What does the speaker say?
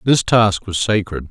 This task was sacred.